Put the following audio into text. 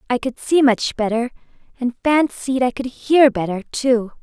I could see much better, and fancied I could hear better, too.